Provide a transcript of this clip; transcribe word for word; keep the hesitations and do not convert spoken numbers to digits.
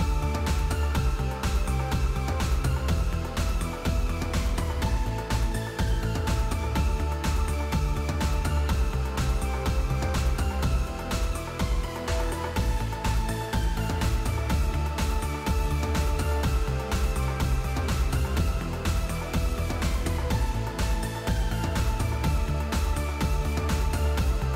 (no speech)